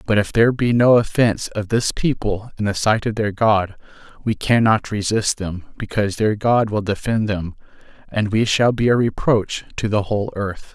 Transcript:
But if there be no offense of this people in the sight of their God, we cannot resist them, because their God will defend them, and we shall be a reproach to the whole earth.